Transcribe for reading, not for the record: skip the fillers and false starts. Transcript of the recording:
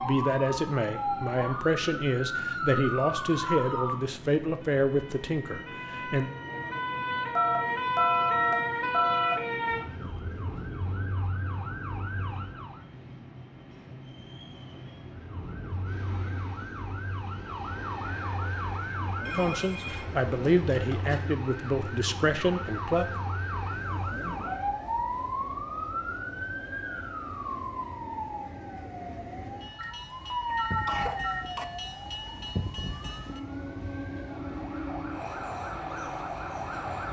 Be that as it may, my impression is that he lost his head over this fatal affair with the tinker, and conscience. I believe that he acted with both discretion and pluck.